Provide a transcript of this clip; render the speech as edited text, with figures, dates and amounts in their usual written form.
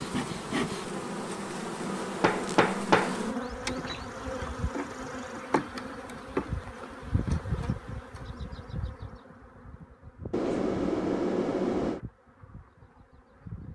(no speech)